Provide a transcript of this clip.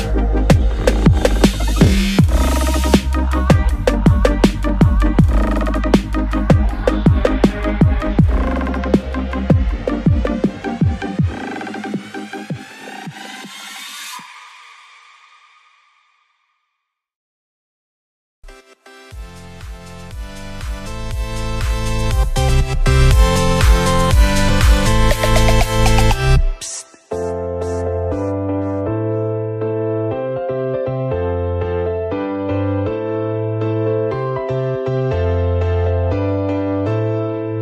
(no speech)